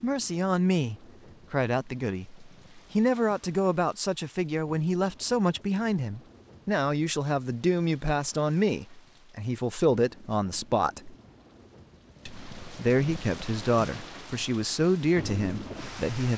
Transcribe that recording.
"Mercy on me!" cried out the Goody. "He never ought to go about such a figure when he left so much behind him. Now you shall have the doom you passed on me," and he fulfilled it on the spot. There he kept his daughter, for she was so dear to him that he had